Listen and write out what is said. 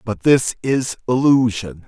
But this is illusion.